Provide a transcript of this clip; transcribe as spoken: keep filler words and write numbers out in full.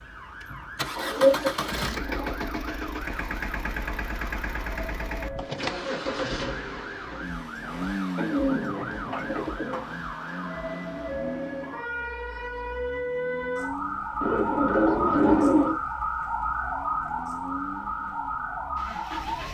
(no speech)